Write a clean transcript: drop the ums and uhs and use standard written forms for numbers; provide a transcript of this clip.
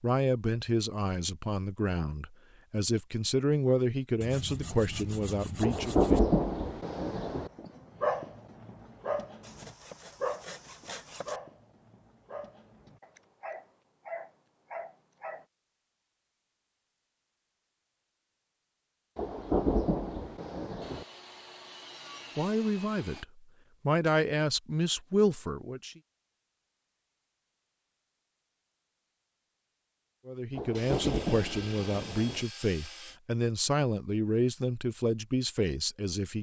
Raya bent his eyes upon the ground, as if considering whether he could answer the question without breach of faith. Why revive it? Might I ask Miss Wilfer whether he could answer the question without breach of faith, and then silently raise them to Fledgeby's face as if he